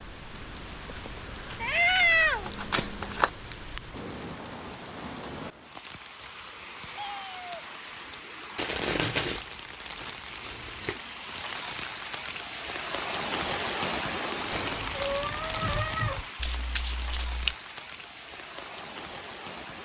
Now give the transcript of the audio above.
(no speech)